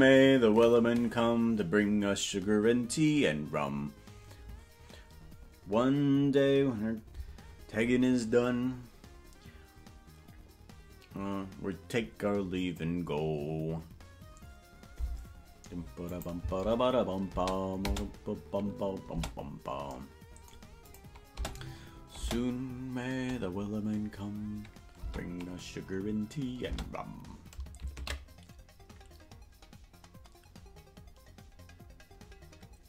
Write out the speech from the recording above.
May the Wellerman come to bring us sugar and tea and rum. One day when our tagging is done, we take our leave and go. Soon may the Wellerman come, bring us sugar and tea and rum.